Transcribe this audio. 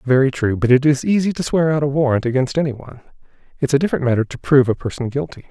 Very true, but it is easy to swear out a warrant against anyone. It's a different matter to prove a person guilty.